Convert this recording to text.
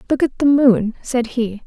"Look at the moon," said he.